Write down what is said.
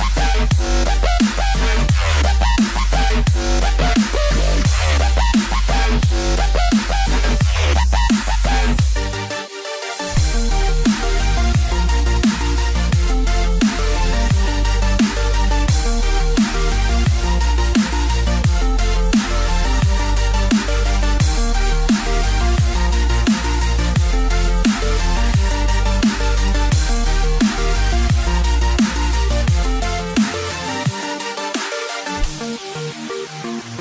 (no speech)